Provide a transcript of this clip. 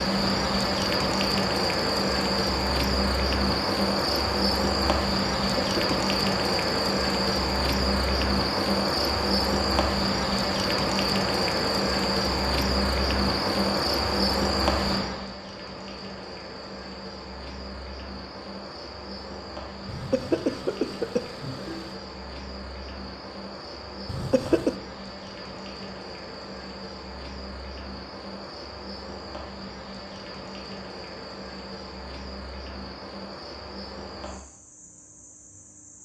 (no speech)